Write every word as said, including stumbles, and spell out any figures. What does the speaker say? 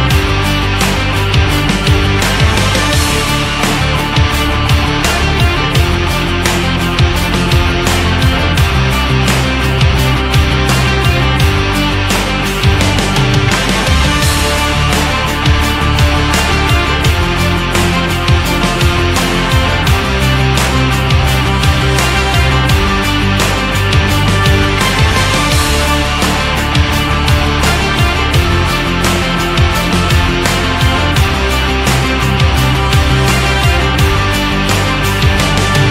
(no speech)